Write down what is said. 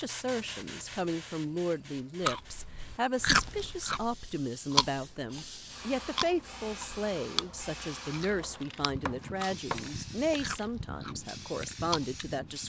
assertions coming from lordly lips have a suspicious optimism about them. Yet the faithful slave, such as the nurse we find in the tragedies, may sometimes have corresponded to that description.